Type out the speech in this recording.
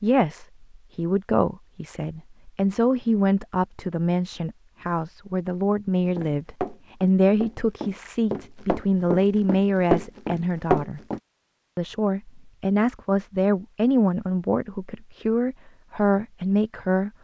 Yes, he would go, he said. And so he went up to the mansion house where the Lord Mayor lived, and there he took his seat between the Lady Mayoress and her daughter. The shore, and asked was there anyone on board who could cure her and make her